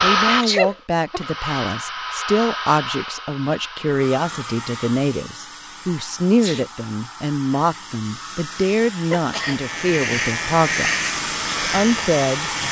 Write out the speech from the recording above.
They now walk back to the palace, still objects of much curiosity to the natives, who sneered at them and mocked them, but dared not interfere with their progress. Unfed,